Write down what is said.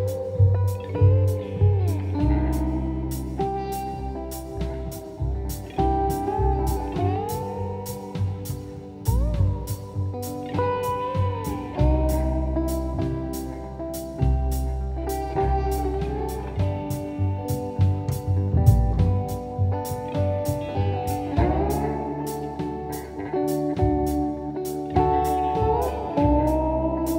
(no speech)